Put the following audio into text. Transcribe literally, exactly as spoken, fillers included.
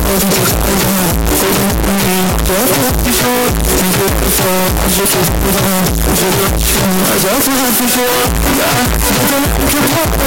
(no speech)